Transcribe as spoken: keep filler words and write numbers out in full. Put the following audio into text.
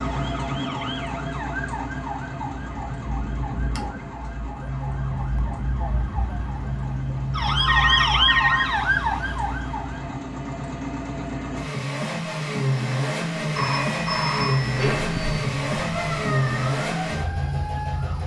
(no speech)